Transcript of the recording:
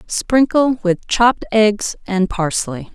Sprinkle with chopped eggs and parsley.